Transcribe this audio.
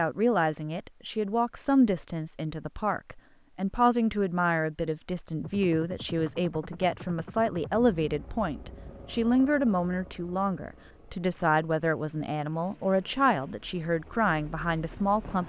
Without realizing it, she had walked some distance into the park, and pausing to admire a bit of distant view that she was able to get from a slightly elevated point, she lingered a moment or two longer, to decide whether it was an animal or a child that she heard crying behind a small clump